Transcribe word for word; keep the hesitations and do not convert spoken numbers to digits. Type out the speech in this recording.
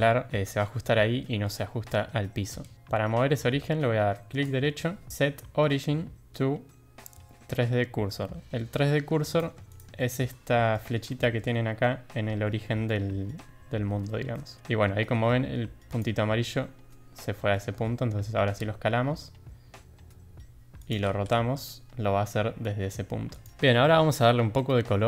eh, se va a ajustar ahí y no se ajusta al piso. Para mover ese origen le voy a dar clic derecho, Set Origin to tres D Cursor. El tres D Cursor es esta flechita que tienen acá en el origen del, del mundo, digamos. Y bueno, ahí como ven el puntito amarillo se fue a ese punto, entonces ahora sí lo escalamos y lo rotamos, lo va a hacer desde ese punto. Bien, ahora vamos a darle un poco de color